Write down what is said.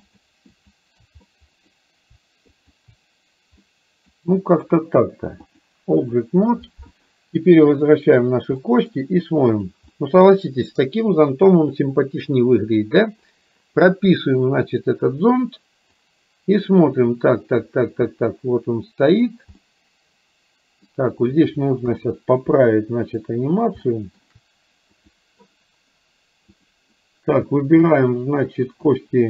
Ну, как-то так-то. Object Mode. Теперь возвращаем наши кости и смотрим. Ну, согласитесь, с таким зонтом он симпатичнее выглядит, да? Прописываем, значит, этот зонт. И смотрим. Так. Вот он стоит. Так, вот здесь нужно сейчас поправить, значит, анимацию. Так, выбираем, значит, кости